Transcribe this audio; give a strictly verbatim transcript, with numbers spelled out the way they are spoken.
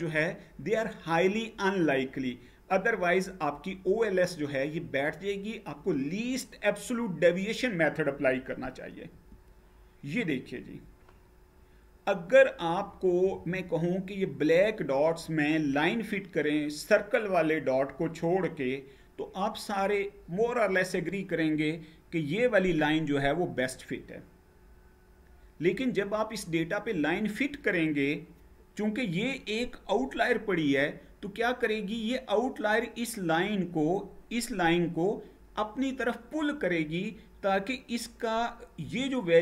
जो है they are highly unlikely, otherwise आपकी ओ एल एस जो है ये बैठ जाएगी। आपको least absolute deviation method apply करना चाहिए। ये देखिए जी, अगर आपको मैं कहूं कि ये ब्लैक डॉट्स में लाइन फिट करें सर्कल वाले डॉट को छोड़ के, तो आप सारे मोर और लेस एग्री करेंगे कि ये वाली लाइन जो है वो बेस्ट फिट है। लेकिन जब आप इस डेटा पे लाइन फिट करेंगे, चूंकि ये एक आउटलायर पड़ी है, तो क्या करेगी ये आउटलायर इस लाइन को इस लाइन को अपनी तरफ पुल करेगी, ताकि इसका ये जो